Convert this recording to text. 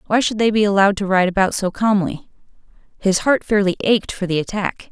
Why should they be allowed to ride about so calmly? His heart fairly ached for the attack.